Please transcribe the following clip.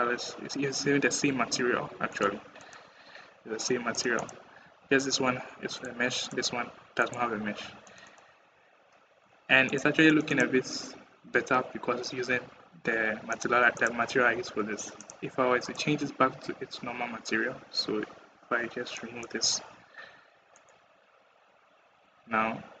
It's using the same material. Actually, it's the same material. Just this one is a mesh, this one does not have a mesh, and it's actually looking a bit better because it's using the material I use for this. If I were to change this back to its normal material, so if I just remove this now,